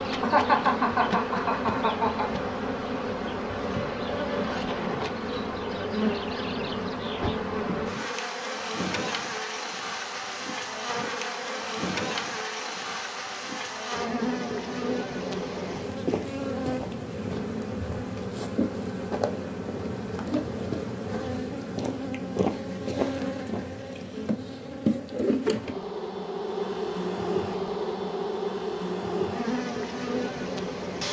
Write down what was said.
(no speech)